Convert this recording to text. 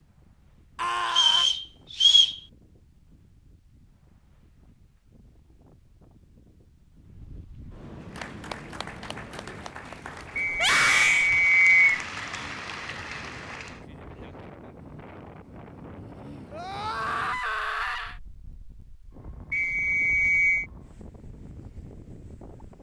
(no speech)